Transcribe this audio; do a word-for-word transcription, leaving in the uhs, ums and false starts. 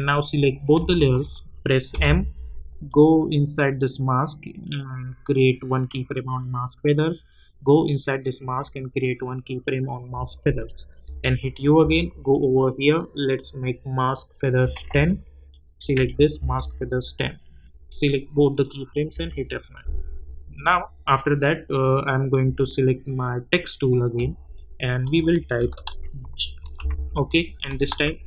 Now select both the layers, press M, go inside this mask, uh, create one keyframe on mask feathers, go inside this mask and create one keyframe on mask feathers, and hit U again. Go over here, let's make mask feathers ten, select this mask feathers ten, select both the keyframes and hit F nine. Now after that uh, I'm going to select my text tool again and we will type, okay, and this time